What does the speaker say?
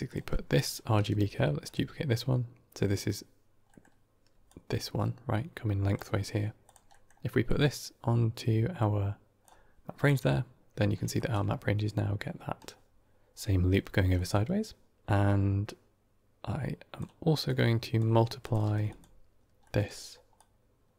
basically put this RGB curve, let's duplicate this one. So this is this one, right, coming lengthways here. If we put this onto our map range there, then you can see that our map ranges now get that same loop going over sideways. And I am also going to multiply this